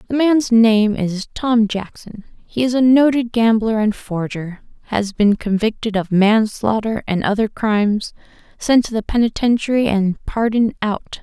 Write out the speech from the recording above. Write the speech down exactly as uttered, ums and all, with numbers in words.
The man's name is Tom Jackson. He is a noted gambler and forger, has been convicted of manslaughter and other crimes, sent to the penitentiary and pardoned out.